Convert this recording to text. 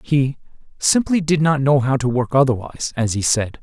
He simply did not know how to work otherwise, as he said.